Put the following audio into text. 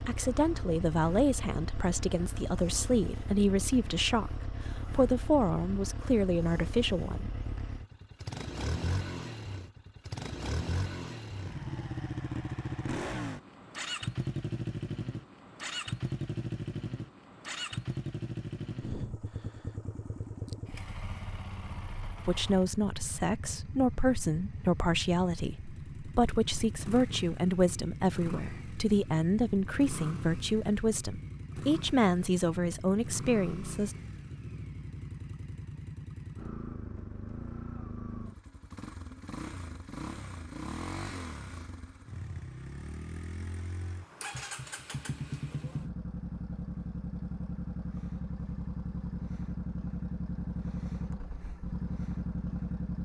Accidentally, the valet's hand pressed against the other's sleeve, and he received a shock, for the forearm was clearly an artificial one. Which knows not sex, nor person, nor partiality, but which seeks virtue and wisdom everywhere, to the end of increasing virtue and wisdom. Each man sees over his own experiences